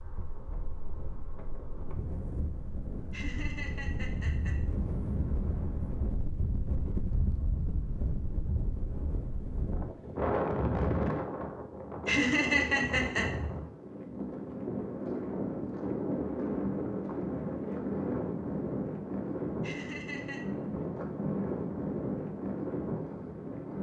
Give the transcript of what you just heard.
(no speech)